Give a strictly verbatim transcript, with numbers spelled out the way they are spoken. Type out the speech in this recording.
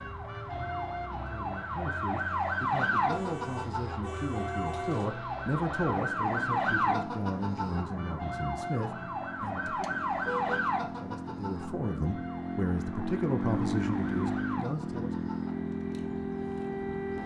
The Catholic Proposition two oh two of Philip never told us there were such people as Brown and Jones and Robinson and Smith, and that there were four of them, whereas the particular proposition deduced does tell us